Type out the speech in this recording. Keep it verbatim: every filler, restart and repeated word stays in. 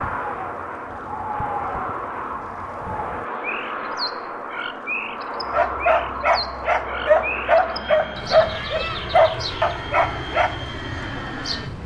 (no speech)